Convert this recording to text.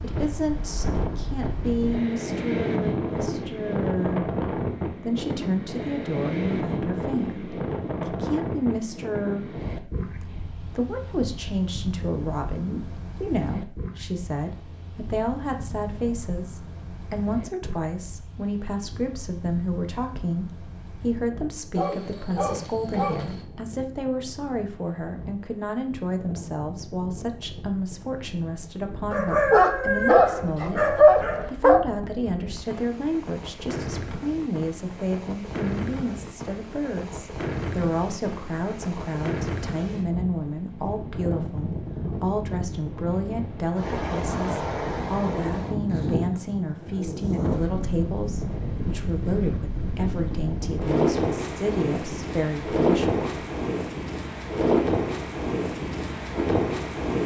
It isn't, it can't be Mr. Then she turned to Theodora and relayed her fan. It can't be Mr. The one who was changed into a robin, you know, she said. But they all had sad faces, and once or twice, when he passed groups of them who were talking, he heard them speak of the Princess Goldenhair, as if they were sorry for her and could not enjoy themselves while such a misfortune rested upon her, and the next moment he found out that he understood their language just as plainly as if they had been human beings instead of birds. There were also crowds and crowds of tiny men and women, all beautiful, all dressed in brilliant, delicate dresses, all laughing or dancing or feasting at the little tables, which were loaded with every dainty the most fastidious fairy could wish for.